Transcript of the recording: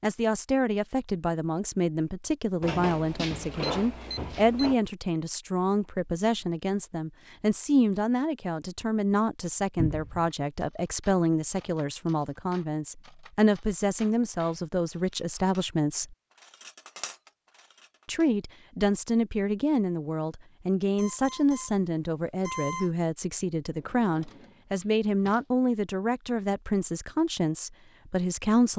As the austerity affected by the monks made them particularly violent on this occasion, Edwy entertained a strong prepossession against them, and seemed on that account determined not to second their project of expelling the seculars from all the convents, and of possessing themselves of those rich establishments. Treat, Dunstan appeared again in the world, and gained such an ascendant over Edred, who had succeeded to the crown, as made him not only the director of that prince's conscience, but his counsellor